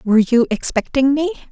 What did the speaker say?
Were you expecting me?